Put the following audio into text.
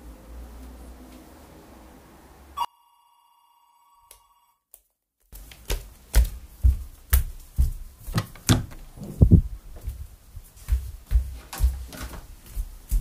(no speech)